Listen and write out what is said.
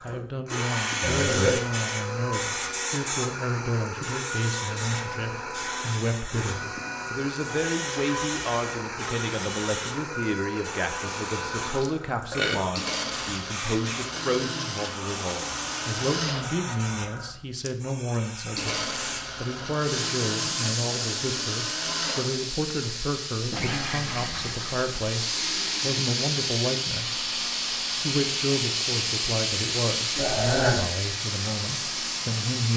가격대가 node, therefore ergo should have base memory address and web builder. So there's a very weighty argument depending on the molecular theory of gases against the polar caps of Mars being composed of frozen water at all. As Logan did mean yes, he said no more in the subject, but inquired of Joe in an audible whisper whether the portrait of Parker that he hung opposite the fireplace wasn't a wonderful likeness, to which Job of course replied that it was, melancholy for the moment, from whom he